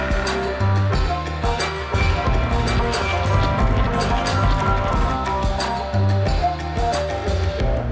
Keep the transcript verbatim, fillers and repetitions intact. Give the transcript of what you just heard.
(no speech)